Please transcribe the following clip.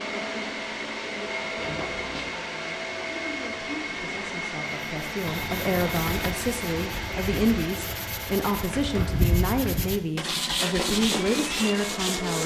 Of Aragon, of Sicily, of the Indies, in opposition to the united navies of the three greatest maritime powers